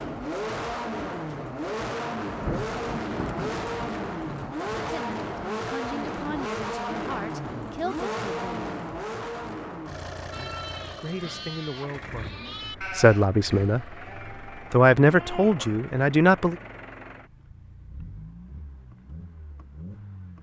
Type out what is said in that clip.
Attempting and plunging upon you into your heart, kill the people. Greatest thing in the world for me, said Labismena, though I have never told you, and I do not believe...